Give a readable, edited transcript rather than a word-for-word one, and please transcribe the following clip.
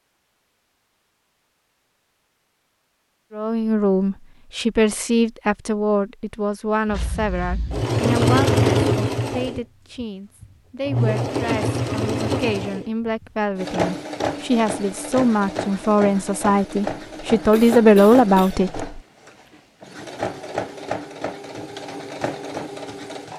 Drawing room, she perceived afterward it was one of several, in a wilderness of faded chintz. They were dressed on this occasion in black velveteen. She has lived so much in foreign society. She told Isabel all about it.